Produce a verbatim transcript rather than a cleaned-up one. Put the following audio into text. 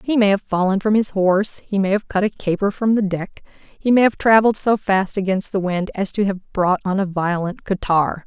He may have fallen from his horse, he may have cut a caper from the deck, he may have traveled so fast against the wind as to have brought on a violent catarrh.